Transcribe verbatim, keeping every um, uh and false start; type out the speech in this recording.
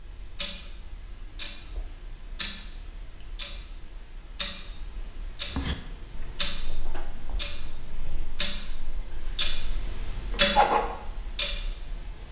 (no speech)